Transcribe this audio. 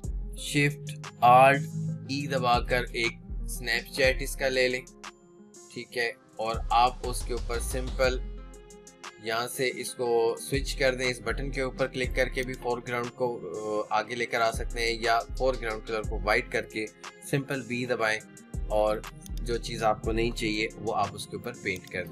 Shift alt ई दबाकर एक Snapchat इसका ले लें, ठीक है, और आप उसके ऊपर सिंपल यहाँ से इसको स्विच कर दें। इस बटन के ऊपर क्लिक करके भी फोरग्राउंड को आगे लेकर आ सकते हैं, या फोरग्राउंड कलर को वाइट करके सिंपल बी दबाएं और जो चीज़ आपको नहीं चाहिए वो आप उसके ऊपर पेंट कर दें।